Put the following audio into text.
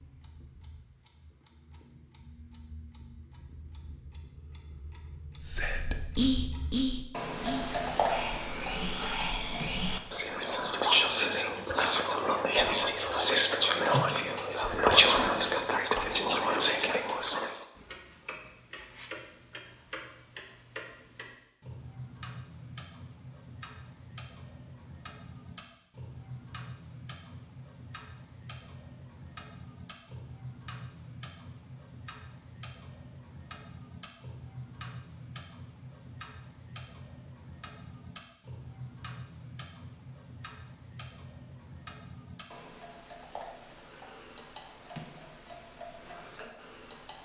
(no speech)